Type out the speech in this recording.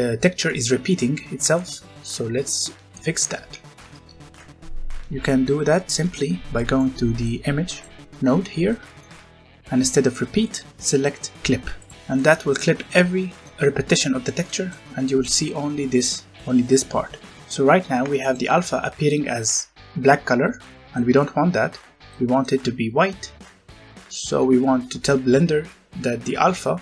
The texture is repeating itself, so let's fix that. You can do that simply by going to the image node here, and instead of repeat, select clip, and that will clip every repetition of the texture, and you will see only this part. So right now we have the alpha appearing as black color, and we don't want that. We want it to be white. So we want to tell Blender that the alpha